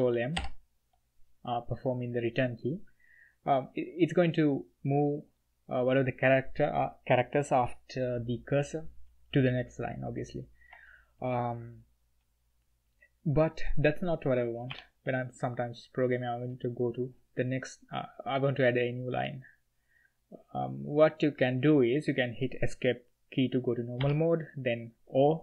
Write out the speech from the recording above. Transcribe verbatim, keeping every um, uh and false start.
control M, uh, performing the return key. Um, it, it's going to move uh, whatever the character uh, characters after the cursor to the next line, obviously. Um, but that's not what I want. When I'm sometimes programming, I want to go to the next, uh, I want to add a new line. Um, what you can do is you can hit escape key to go to normal mode, then O